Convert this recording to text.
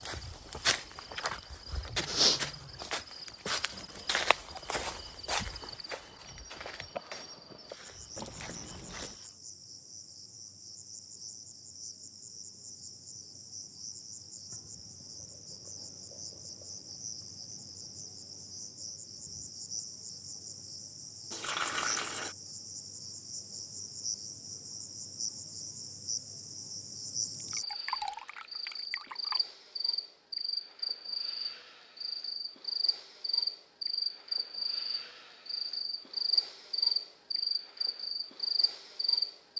(no speech)